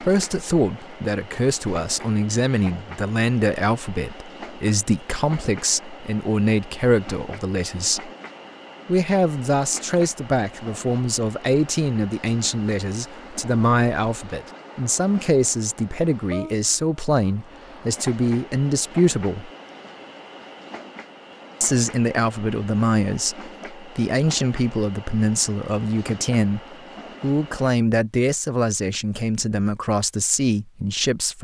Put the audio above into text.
First thought that occurs to us on examining the Landa alphabet is the complex and ornate character of the letters. We have thus traced back the forms of 18 of the ancient letters to the Maya alphabet. In some cases, the pedigree is so plain as to be indisputable. This is in the alphabet of the Mayas, the ancient people of the peninsula of Yucatan, who claim that their civilization came to them across the sea in ships